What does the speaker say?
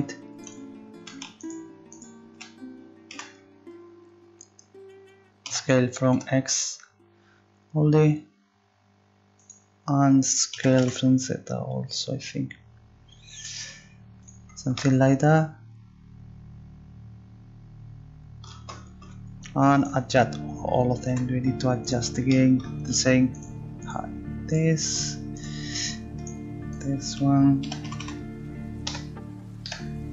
scale from X only and scale from zeta also, I think something like that, and adjust all of them. We need to adjust again the same height. This one